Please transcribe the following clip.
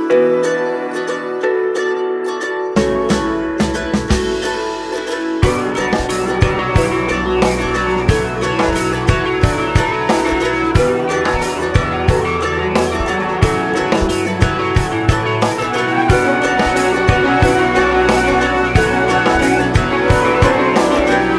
(no speech)